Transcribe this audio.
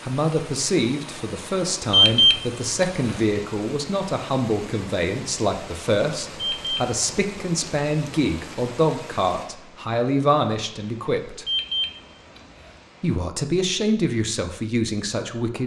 Her mother perceived for the first time that the second vehicle was not a humble conveyance like the first, but a spick and span gig or dog cart, highly varnished and equipped. "You ought to be ashamed of yourself for using such wicked